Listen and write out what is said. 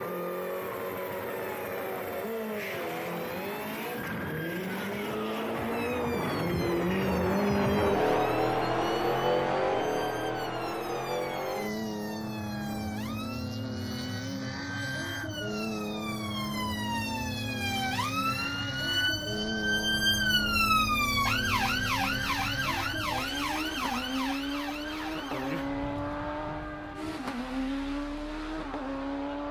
(no speech)